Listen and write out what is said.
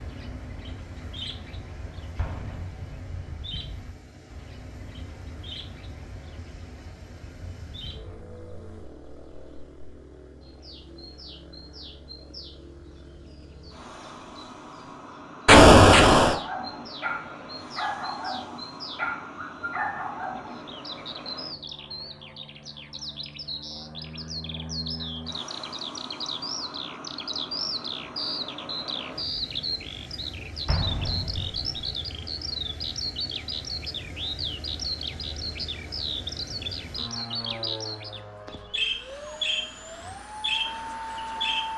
(no speech)